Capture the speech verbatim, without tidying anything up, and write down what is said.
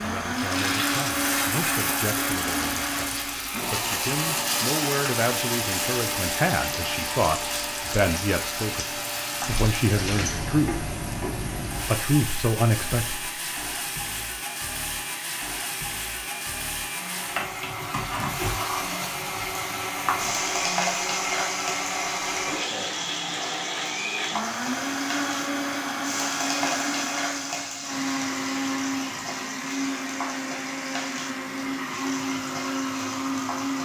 Most objectionable in her part, but to him no word of absolute encouragement had, as she thought, been yet spoken. When she had learned the truth, a truth so unexpected.